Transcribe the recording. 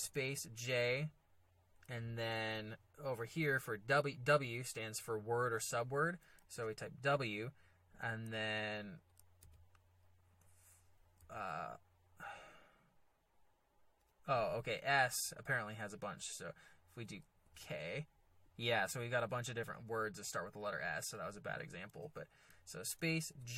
space J, and then over here for W stands for word or subword. So we type W, and then S apparently has a bunch. So if we do K, yeah, so we got a bunch of different words that start with the letter S. So that was a bad example, but so space